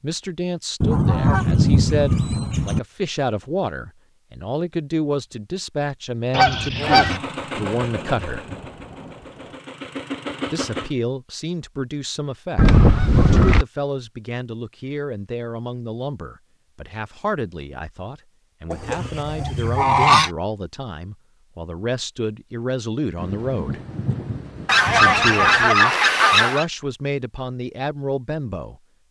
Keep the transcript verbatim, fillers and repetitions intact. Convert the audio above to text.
Mister Dance stood there, as he said, like a fish out of water, and all he could do was to dispatch a man to Booth to warn the cutter. This appeal seemed to produce some effect. Two of the fellows began to look here and there among the lumber, but half-heartedly, I thought, and with half an eye to their own danger all the time, while the rest stood irresolute on the road. After two or three, and a rush was made upon the Admiral Benbow,